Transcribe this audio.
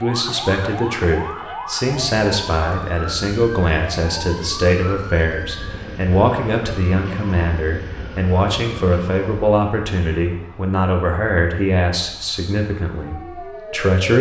who suspected the truth seemed satisfied at a single glance as to the state of affairs, and walking up to the young commander and watching for a favorable opportunity, when not overheard, he asked significantly, "Treachery?"